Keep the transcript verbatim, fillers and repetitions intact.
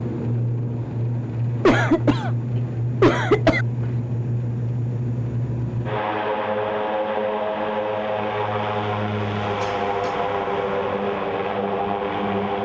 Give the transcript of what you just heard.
(no speech)